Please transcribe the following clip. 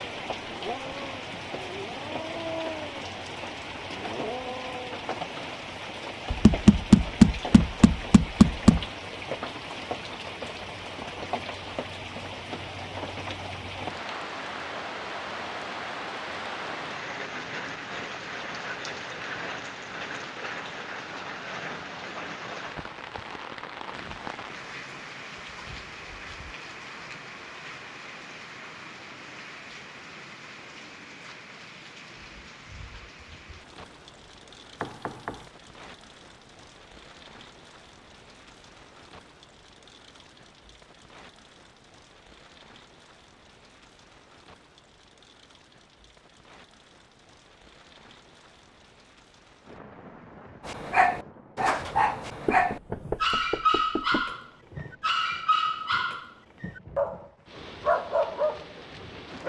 (no speech)